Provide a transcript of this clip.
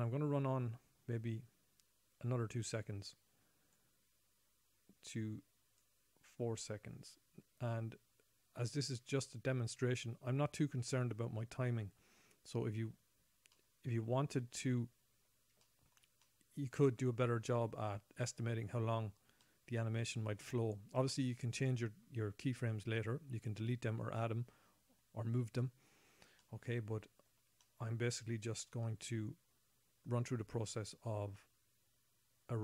I'm going to run on maybe another 2 seconds to 4 seconds. And as this is just a demonstration, I'm not too concerned about my timing. So if you wanted to, you could do a better job at estimating how long the animation might flow. Obviously you can change your keyframes later. You can delete them or add them or move them. Okay, but I'm basically just going to run through the process of